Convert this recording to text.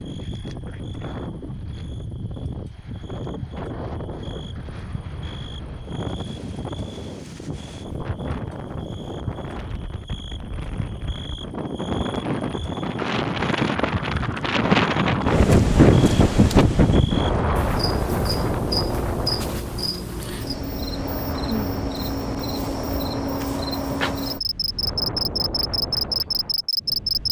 (no speech)